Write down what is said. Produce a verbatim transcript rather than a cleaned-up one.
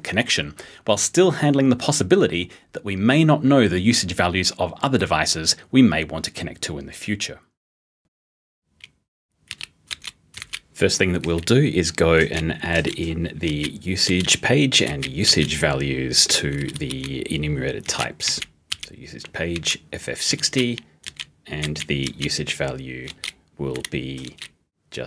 connection, while still handling the possibility that we may not know the usage values of other devices we may want to connect to in the future. First thing that we'll do is go and add in the usage page and usage values to the enumerated types. So usage page F F sixty, and the usage value will be